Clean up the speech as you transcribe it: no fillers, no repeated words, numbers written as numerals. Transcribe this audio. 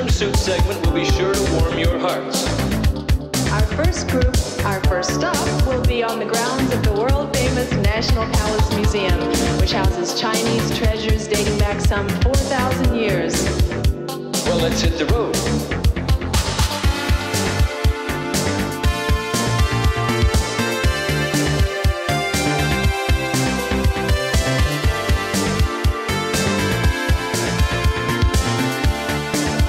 Suit segment will be sure to warm your hearts. Our first stop will be on the grounds of the world-famous National Palace Museum, which houses Chinese treasures dating back some 4,000 years. Well, let's hit the road.